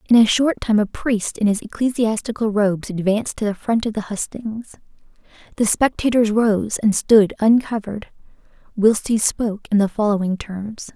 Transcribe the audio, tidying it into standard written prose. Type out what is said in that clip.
In a short time a priest in his ecclesiastical robes advanced to the front of the hustings. The spectators rose and stood uncovered, whilst he spoke in the following terms.